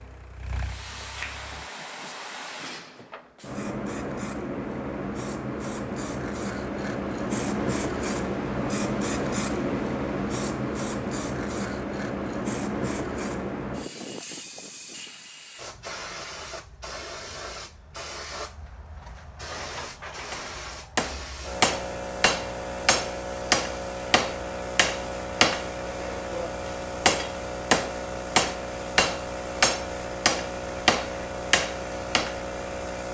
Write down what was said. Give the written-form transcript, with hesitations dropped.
(no speech)